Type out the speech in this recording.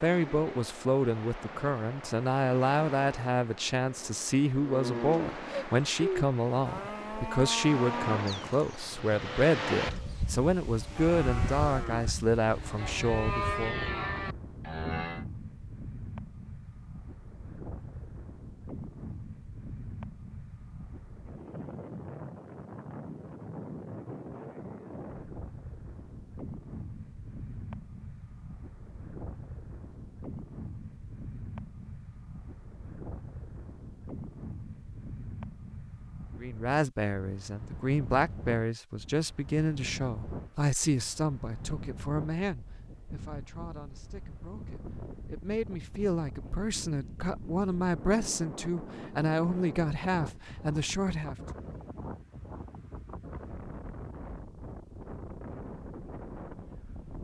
ferryboat was floating with the current, and I allowed I'd have a chance to see who was aboard when she come along, because she would come in close, where the bread did. So when it was good and dark, I slid out from shore before. Green raspberries and the green blackberries was just beginning to show. I see a stump, I took it for a man. If I trod on a stick and broke it, it made me feel like a person had cut one of my breasts in two, and I only got half, and the short half.